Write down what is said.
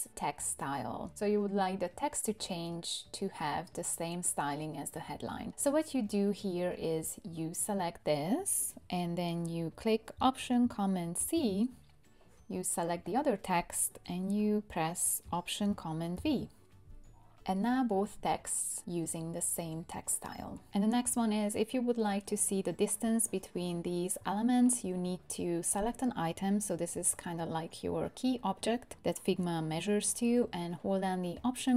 text style. So you would like the text to change to have the same styling as the headline. So what you do here is you select this and then you click Option Command C, you select the other text and you press Option Command V. And now both texts using the same text style. And the next one is, if you would like to see the distance between these elements, you need to select an item. So this is kind of like your key object that Figma measures to, and hold down the Option